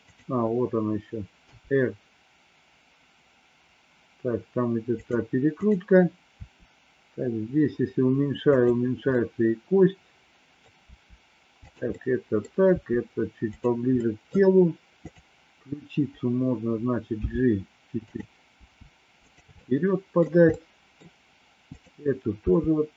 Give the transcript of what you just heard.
Вот она еще. R. Так, там идет та перекрутка. Так, здесь, если уменьшаю, уменьшается и кость. Так, это чуть поближе к телу. Ключицу можно, значит, G чуть-чуть вперед подать. Эту тоже вот